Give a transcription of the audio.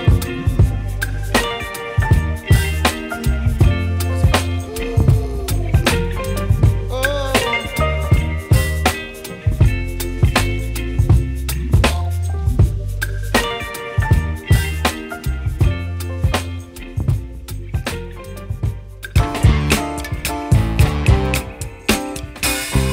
(no speech)